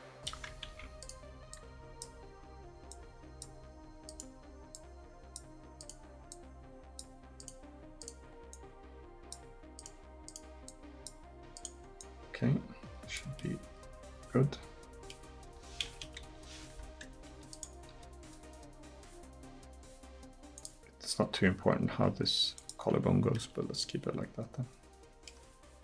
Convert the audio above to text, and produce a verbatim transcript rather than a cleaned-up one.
Okay, should be good. It's not too important how this collarbone goes, but let's keep it like that then.